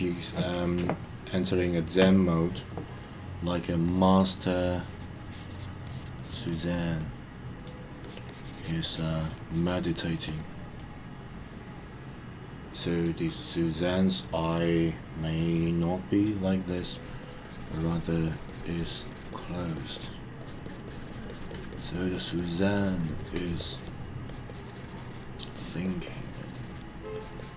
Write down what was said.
entering a Zen mode like a master Suzanne is meditating. So the Suzanne's eye may not be like this, rather is closed. So the Suzanne is thinking